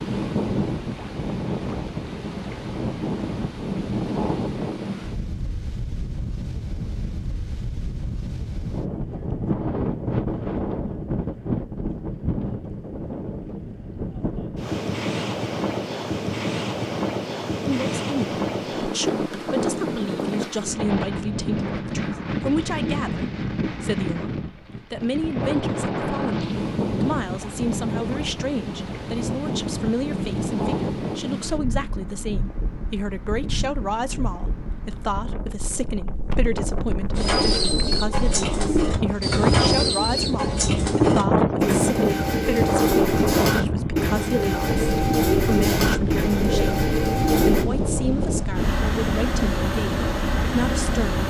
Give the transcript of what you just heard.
But does not believe he is justly and rightfully tainted with the truth, from which I gather, said the Earl, that many adventures have befallen him. To Miles it seems somehow very strange that his lordship's familiar face and figure should look so exactly the same. He heard a great shout arise from all, and thought, with a sickening, bitter disappointment, because he had been. He heard a great shout arise from all, and thought, with a sickening, bitter disappointment, it was because he had lost. For man from hearing him shake, and the white seam of a scar over the right temple gave, if not a stir,